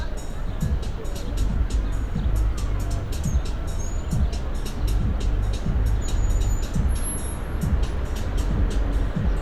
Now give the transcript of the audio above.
(no speech)